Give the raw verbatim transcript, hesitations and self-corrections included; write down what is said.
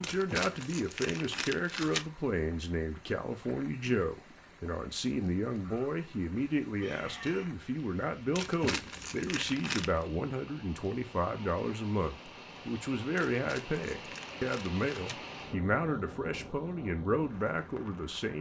turned out to be a famous character of the plains named California Joe, and on seeing the young boy, he immediately asked him if he were not Bill Cody. They received about one hundred twenty-five dollars a month, which was very high pay. He had the mail. He mounted a fresh pony and rode back over the same